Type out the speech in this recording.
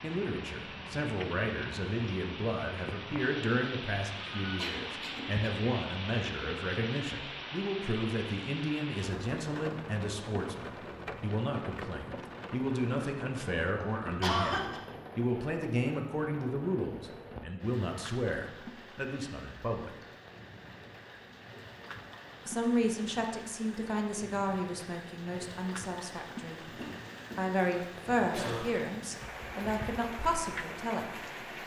In literature, several writers of Indian blood have appeared during the past few years and have won a measure of recognition. We will prove that the Indian is a gentleman and a sportsman. He will not complain. He will do nothing unfair or underhand. He will play the game according to the rules and will not swear, at least not in public. For some reason, Shattuck seemed to find the cigar he was smoking most unsatisfactory. By very first appearance, and I could not possibly tell it.